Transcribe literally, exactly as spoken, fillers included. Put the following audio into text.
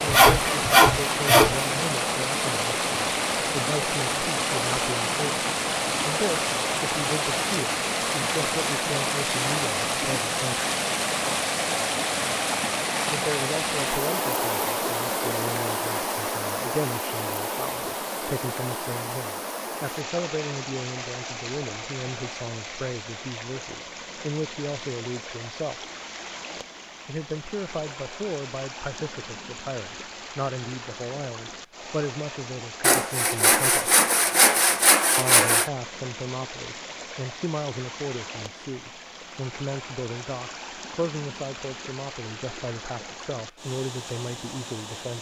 Taken from the same hymn. After celebrating the dealing and grant of the women, he ends his song of praise with these verses, in which he also alludes to himself. It had been purified before by Pisistratus the tyrant, not indeed the whole island, but as much as it is contained in the temple, a mile and a half from Thermopylae, and two miles and a quarter from the sea, when commenced building docks, closing the side towards Thermopylae just by the pass itself, in order that they might be easily defended.